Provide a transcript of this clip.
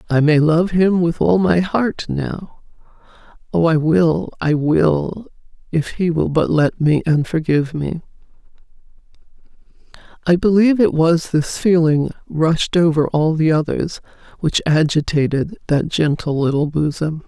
I may love him with all my heart now. Oh, I will, if he will but let me and forgive me. I believe it was this feeling rushed over all the others which agitated that gentle little bosom.